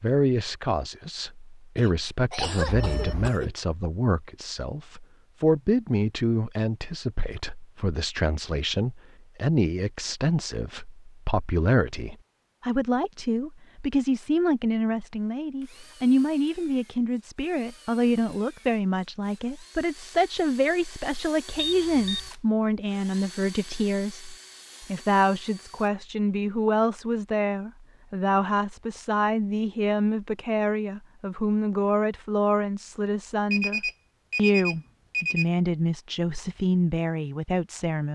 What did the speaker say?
various causes, irrespective of any demerits of the work itself, forbid me to anticipate for this translation any extensive popularity. I would like to, because you seem like an interesting lady, and you might even be a kindred spirit, although you don't look very much like it. But it's such a very special occasion, mourned Anne on the verge of tears. If thou shouldst question be who else was there, thou hast beside thee him of Beccaria, of whom the gore at Florence slid asunder. You, demanded Miss Josephine Barry without ceremony.